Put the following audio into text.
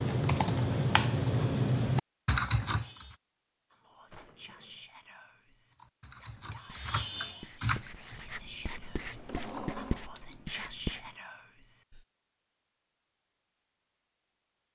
More than just shadows. Sometimes the things you see in the shadows are more than just shadows.